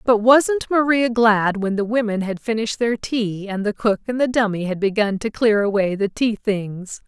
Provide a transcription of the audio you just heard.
But wasn't Maria glad when the women had finished their tea and the cook and the dummy had begun to clear away the tea things?